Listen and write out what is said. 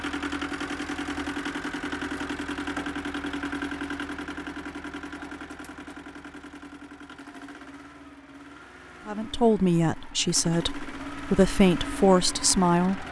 "Haven't told me yet," she said, with a faint, forced smile.